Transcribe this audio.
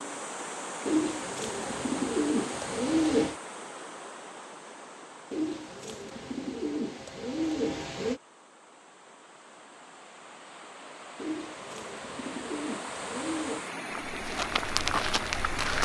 (no speech)